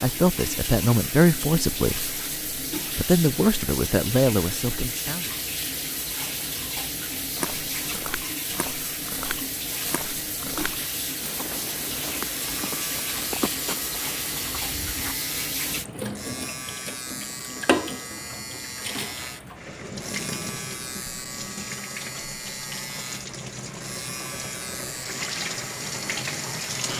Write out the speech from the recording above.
I felt this at that moment very forcibly. But then the worst of it was that Layla was so confounded.